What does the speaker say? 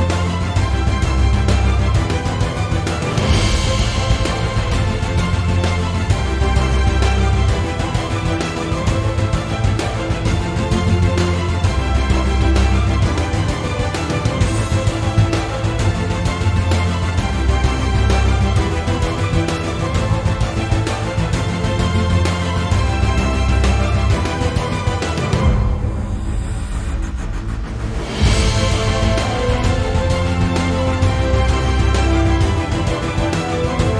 (no speech)